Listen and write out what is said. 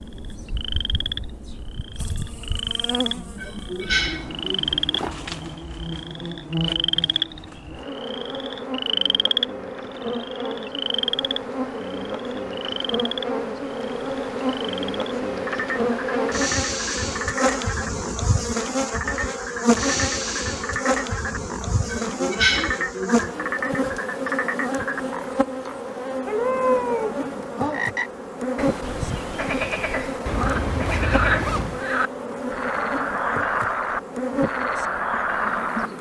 (no speech)